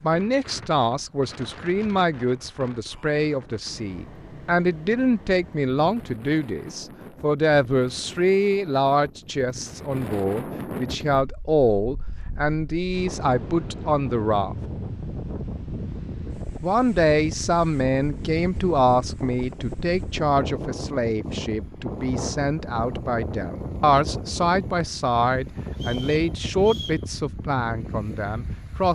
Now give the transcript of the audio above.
My next task was to screen my goods from the spray of the sea, and it didn't take me long to do this, for there were 3 large chests on board which held all, and these I put on the raft. One day some men came to ask me to take charge of a slave ship to be sent out by them. Ours side by side, and laid short bits of plank on them,